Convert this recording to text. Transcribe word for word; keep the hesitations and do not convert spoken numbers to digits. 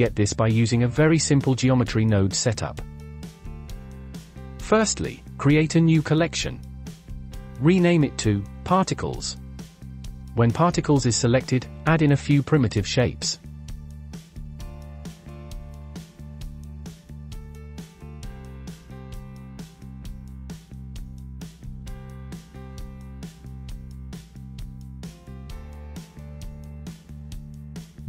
Get this by using a very simple geometry node setup. Firstly, create a new collection. Rename it to Particles. When Particles is selected, add in a few primitive shapes.